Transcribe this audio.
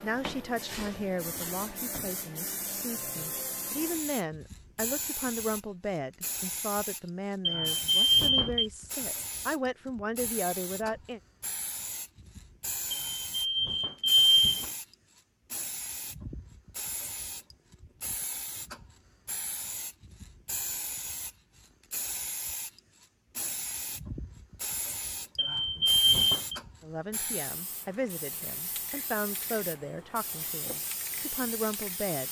Now she touched my hair with a lofty playfulness that soothed me. But even then, I looked upon the rumpled bed and saw that the man there was really very sick. I went from one to the other without any... At 11 p.m., I visited him and found Clodagh there talking to him. Upon the rumpled bed